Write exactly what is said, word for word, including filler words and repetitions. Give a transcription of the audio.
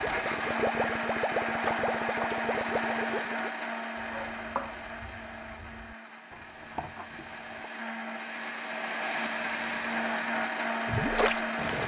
(no speech)